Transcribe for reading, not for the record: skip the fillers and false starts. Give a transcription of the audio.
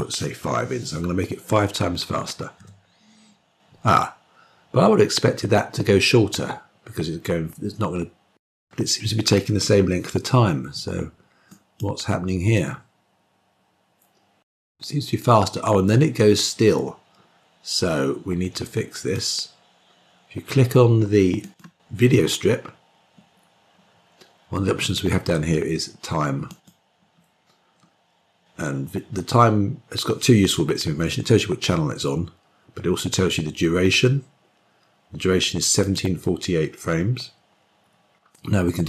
put, say, 5 in, so I'm going to make it 5 times faster. But I would have expected that to go shorter, because it seems to be taking the same length of time. So what's happening here? It seems to be faster. Oh, and then it goes still. So we need to fix this. If you click on the video strip, one of the options we have down here is time. And the time, it's got 2 useful bits of information. It tells you what channel it's on, but it also tells you the duration. The duration is 1748 frames. Now we can